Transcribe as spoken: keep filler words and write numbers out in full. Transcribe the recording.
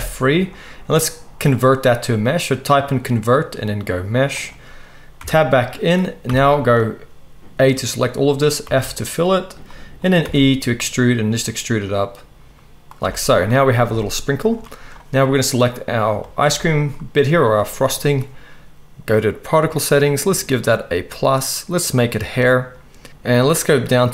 free. And let's convert that to a mesh. So type in convert and then go mesh. Tab back in. Now go A to select all of this, F to fill it, and then E to extrude, and just extrude it up like so. Now we have a little sprinkle. Now we're going to select our ice cream bit here, or our frosting. Go to particle settings. Let's give that a plus. Let's make it hair. And let's go down